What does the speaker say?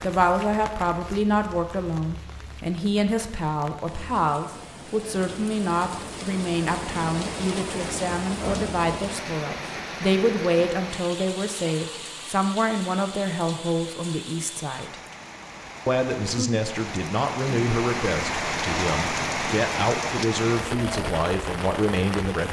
The Bowser had probably not worked alone, and he and his pal or pals would certainly not remain uptown either to examine or divide their spoils. They would wait until they were safe, somewhere in one of their hellholes on the east side. Glad that Mrs. Nestor did not renew her request to him get out the reserve food supply from what remained in the wreck.